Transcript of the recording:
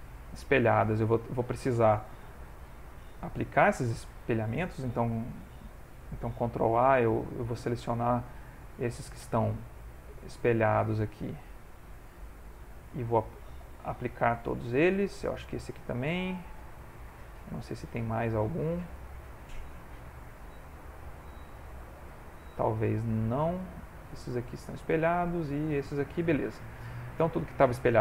espelhadas, eu vou precisar aplicar esses espelhamentos, então Ctrl A, eu vou selecionar esses que estão espelhados aqui e vou aplicar todos eles. Eu acho que esse aqui também, não sei se tem mais algum, talvez não. Esses aqui estão espelhados e esses aqui, beleza. Então tudo que estava espelhado